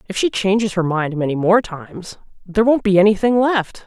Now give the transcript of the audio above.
If she changes her mind many more times, there won't be anything left.